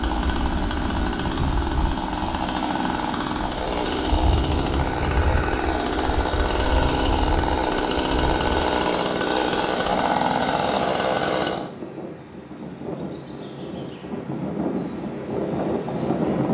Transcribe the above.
(no speech)